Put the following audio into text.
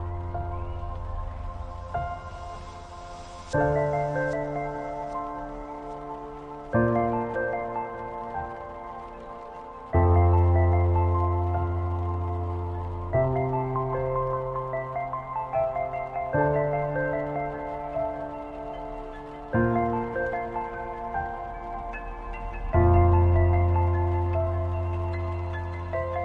(no speech)